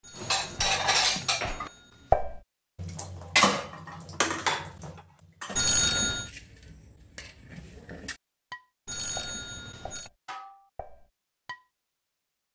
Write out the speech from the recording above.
(no speech)